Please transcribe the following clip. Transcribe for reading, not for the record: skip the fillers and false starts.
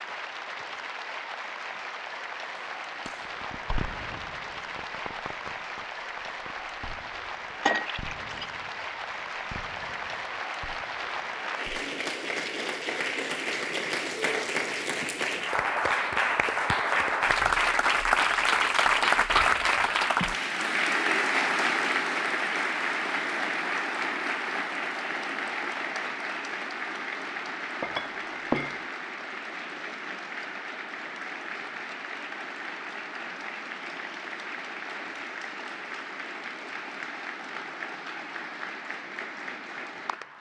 (no speech)